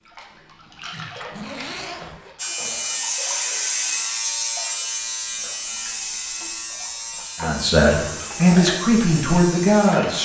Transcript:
Hans said, "And is creeping toward the gods."